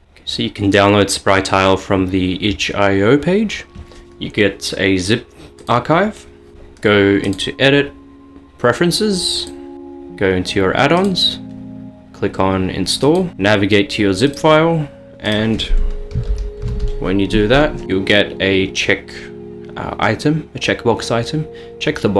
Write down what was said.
Okay, so you can download SpriteTile from the itch.io page. You get a zip archive. Go into Edit, Preferences, go into your add-ons, click on Install, navigate to your zip file, and when you do that, you'll get a checkbox item. Check the box.